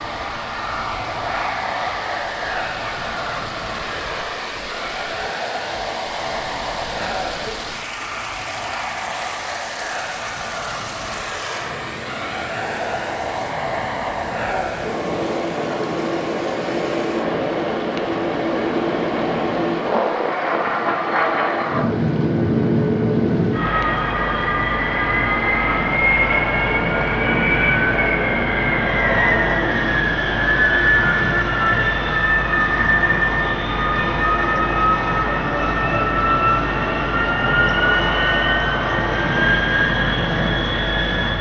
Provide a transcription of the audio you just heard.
(no speech)